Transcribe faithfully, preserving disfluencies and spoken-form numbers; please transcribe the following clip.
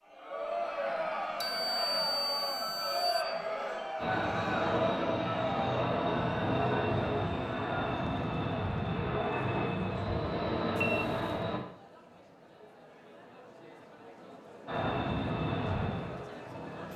(no speech)